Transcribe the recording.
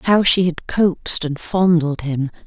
how she had coaxed and fondled him